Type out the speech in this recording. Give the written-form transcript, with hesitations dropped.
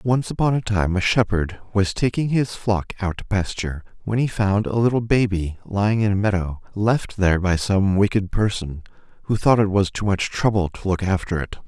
Once upon a time a shepherd was taking his flock out to pasture when he found a little baby lying in a meadow, left there by some wicked person, who thought it was too much trouble to look after it.